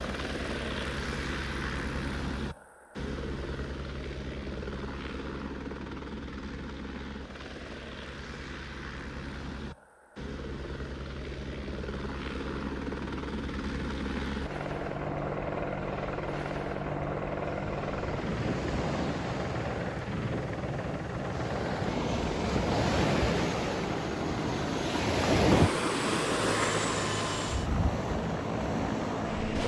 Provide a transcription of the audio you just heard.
(no speech)